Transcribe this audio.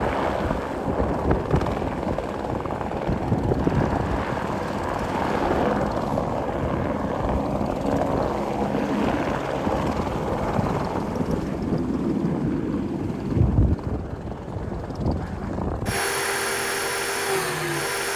(no speech)